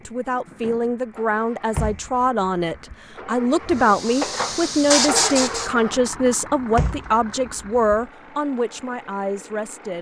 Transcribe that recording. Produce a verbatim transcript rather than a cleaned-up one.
without feeling the ground as I trod on it. I looked about me with no distinct consciousness of what the objects were on which my eyes rested.